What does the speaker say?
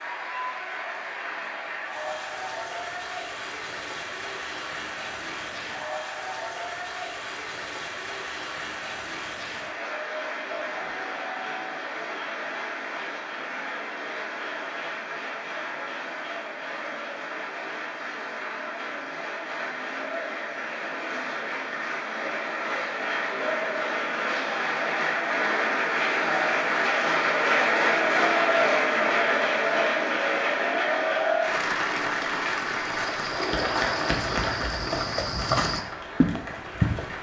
(no speech)